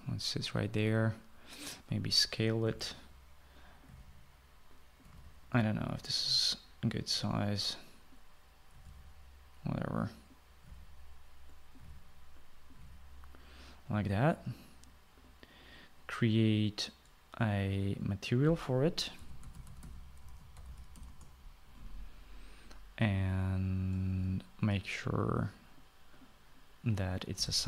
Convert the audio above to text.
It sits right there. Maybe scale it. I don't know if this is a good size. Whatever. Like that. Create a material for it. And make sure that it's a